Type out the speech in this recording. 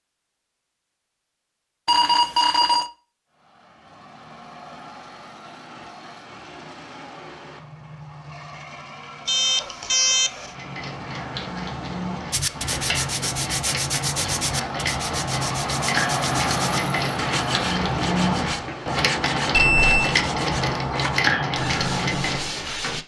(no speech)